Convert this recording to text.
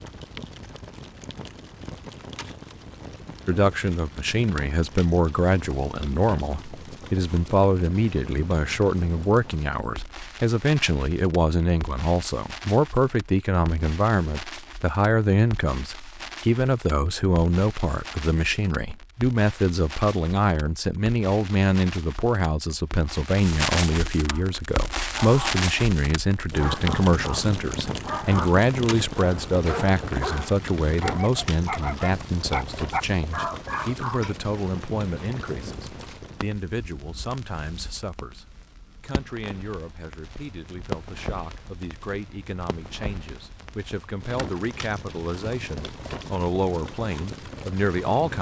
Production of machinery has been more gradual and normal. It has been followed immediately by a shortening of working hours, as eventually it was in England also. More perfect economic environment, the higher the incomes, even of those who own no part of the machinery. New methods of puddling iron sent many old men into the poorhouses of Pennsylvania only a few years ago. Most of the machinery is introduced in commercial centers and gradually spreads to other factories in such a way that most men can adapt themselves to the change. Even where the total employment increases, the individual sometimes suffers. The country in Europe has repeatedly felt the shock of these great economic changes, which have compelled the recapitalization on a lower plane of nearly all